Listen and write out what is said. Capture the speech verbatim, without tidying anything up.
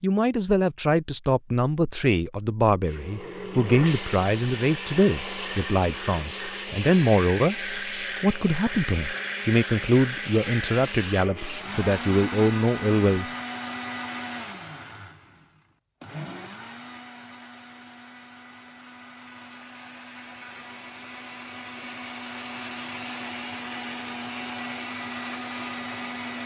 You might as well have tried to stop number three of the Barberry, who gained the prize in the race today, replied Franz. And then, moreover, what could happen to him? You may conclude your interrupted gallop so that you will owe no ill will.